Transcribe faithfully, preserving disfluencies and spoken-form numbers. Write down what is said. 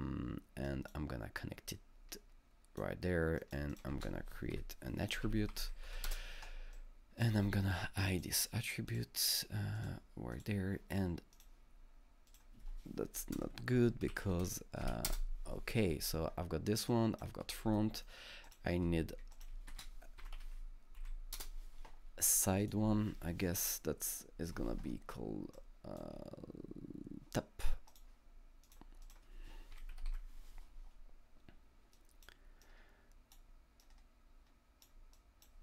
and I'm gonna connect it right there, and I'm gonna create an attribute, and I'm gonna hide this attribute uh, right there, and that's not good because uh, okay, so I've got this one, I've got front, I need a side one, I guess that's is gonna be called uh, top.